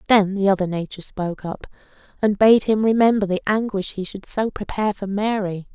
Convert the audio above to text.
Then the other nature spoke up, and bade him remember the anguish he should so prepare for Mary.